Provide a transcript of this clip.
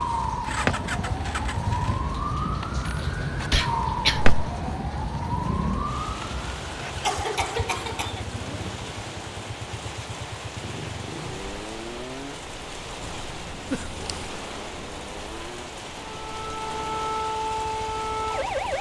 (no speech)